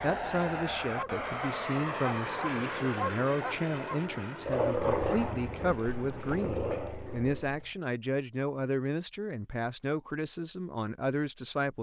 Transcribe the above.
That side of the ship that could be seen from the sea through the narrow channel entrance had been completely covered with green. In this action I judge no other minister and pass no criticism on others' discipleship.